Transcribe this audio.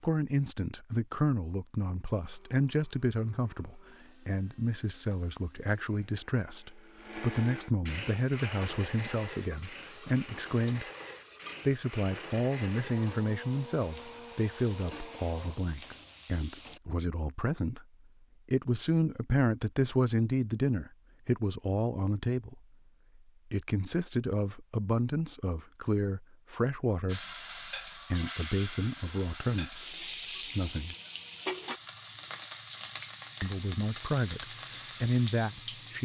For an instant, the Colonel looked nonplussed and just a bit uncomfortable, and Mrs. Sellers looked actually distressed. But the next moment, the head of the house was himself again, and exclaimed, "They supplied all the missing information themselves. They filled up all the blanks." And was it all present? It was soon apparent that this was indeed the dinner. It was all on the table. It consisted of abundance of clear, fresh water and a basin of raw turnips. Nothing. The table was marked private, and in that